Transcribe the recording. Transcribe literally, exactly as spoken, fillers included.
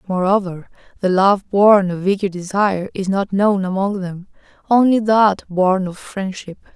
Moreover, the love born of eager desire is not known among them, only that born of friendship.